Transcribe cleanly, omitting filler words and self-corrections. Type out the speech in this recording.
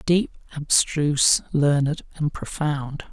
deep, abstruse, learned, and profound.